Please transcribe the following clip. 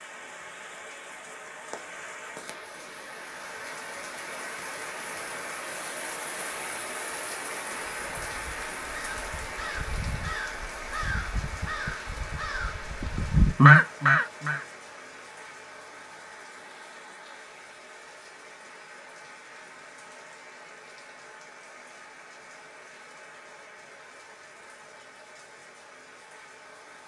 (no speech)